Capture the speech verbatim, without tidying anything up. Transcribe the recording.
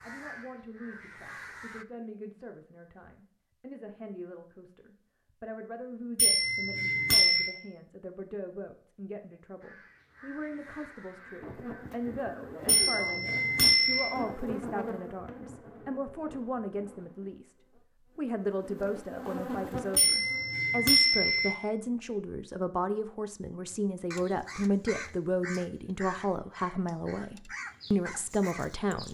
I do not want to lose the crest, which has done me good service in our time, and is a handy little coaster, but I would rather lose it than let you fall into the hands of the Bordeaux boats and get into trouble. We were in the constable's troop, and though, as far as I know, we were all pretty stout men at arms, and were four to one against them at least, we had little to boast of when the fight was over. As he spoke, the heads and shoulders of a body of horsemen were seen as they rode up from a dip the road made into a hollow half a mile away. Ignorant scum of our town,